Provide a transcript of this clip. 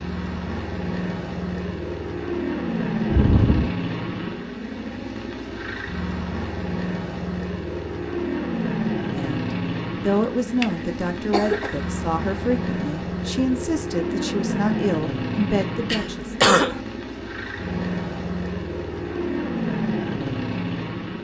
Though it was known that Dr. Redcliffe saw her frequently, she insisted that she was not ill, and begged the Duchess